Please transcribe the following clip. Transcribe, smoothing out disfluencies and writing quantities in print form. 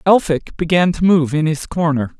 Elphick began to move in his corner.